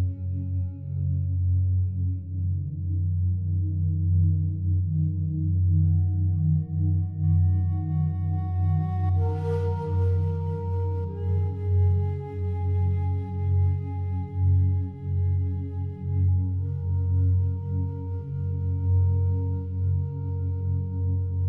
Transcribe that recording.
(no speech)